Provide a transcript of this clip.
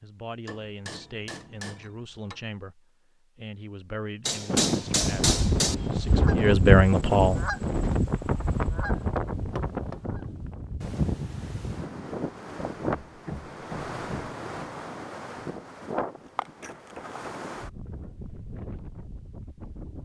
His body lay in state in the Jerusalem chamber, and he was buried in Westminster Abbey, 6 years bearing the pall.